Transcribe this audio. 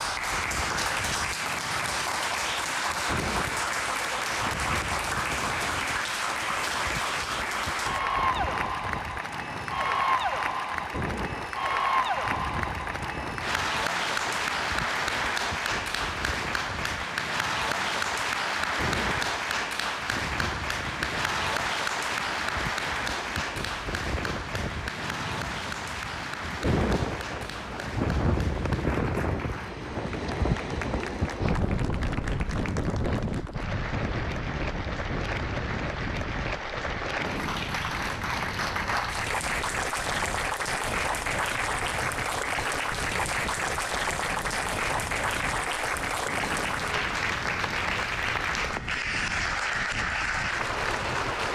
(no speech)